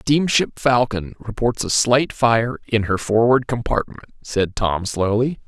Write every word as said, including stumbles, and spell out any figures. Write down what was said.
"Steamship Falcon reports a slight fire in her forward compartment," said Tom slowly.